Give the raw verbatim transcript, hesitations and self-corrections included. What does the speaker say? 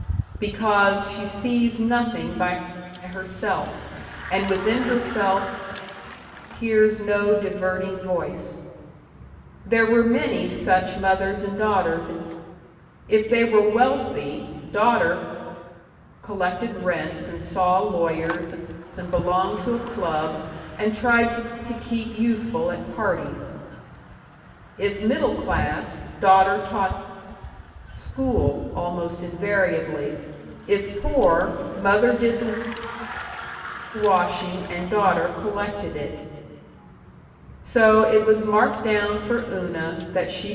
because she sees nothing by herself, and within herself hears no diverting voice. There were many such mothers and daughters. If they were wealthy, daughter collected rents and saw lawyers and belonged to a club and tried to, to keep youthful at parties. If middle class, daughter taught school almost invariably. If poor, mother did the washing and daughter collected it. So it was marked down for Una that she